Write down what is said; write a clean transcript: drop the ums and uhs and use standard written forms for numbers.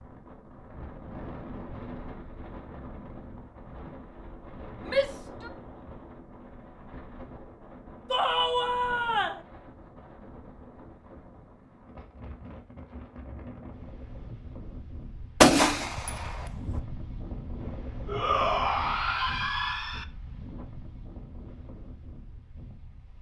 Mr. Forward!